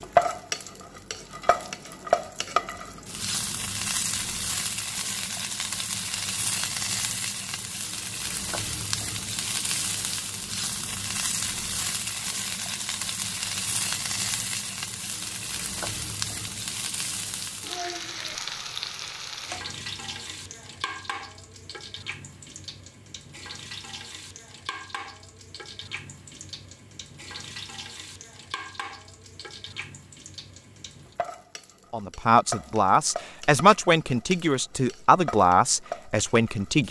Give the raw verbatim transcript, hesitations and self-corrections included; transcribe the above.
On the parts of glass, as much when contiguous to other glass as when contiguous